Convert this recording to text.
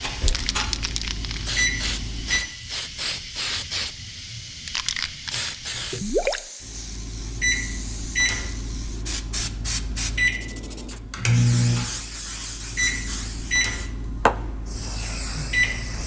(no speech)